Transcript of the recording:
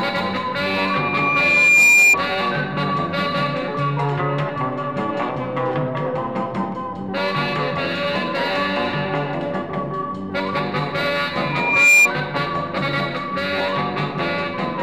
(no speech)